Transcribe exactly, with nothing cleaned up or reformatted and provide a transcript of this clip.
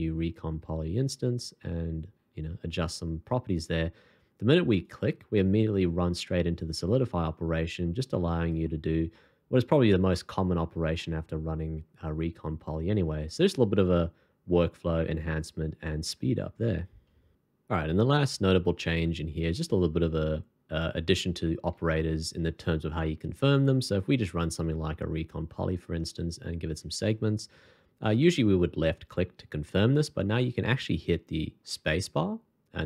new recon poly instance and, you know, adjust some properties there. The minute we click, we immediately run straight into the solidify operation, just allowing you to do what is probably the most common operation after running a recon poly anyway. So just a little bit of a workflow enhancement and speed up there. All right, and the last notable change in here is just a little bit of a uh, addition to operators in the terms of how you confirm them. So if we just run something like a recon poly, for instance, and give it some segments, uh, usually we would left click to confirm this, but now you can actually hit the space bar and